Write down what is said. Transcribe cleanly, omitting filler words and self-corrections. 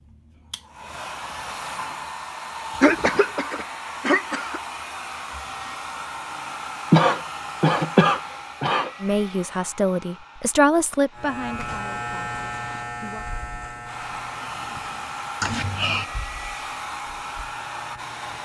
May use hostility. Estrella slipped behind the fireplace.